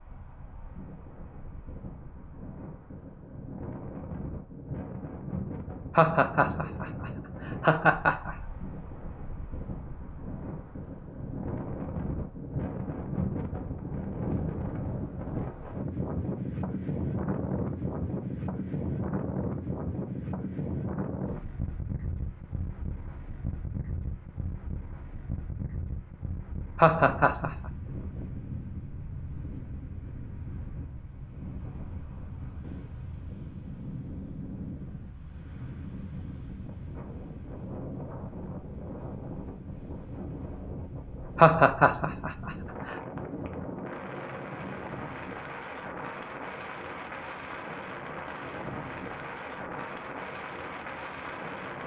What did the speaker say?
(no speech)